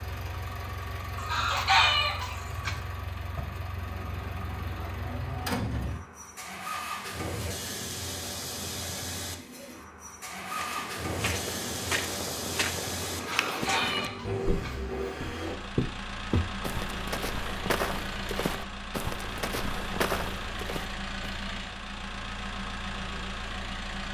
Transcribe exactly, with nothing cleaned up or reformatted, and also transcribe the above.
(no speech)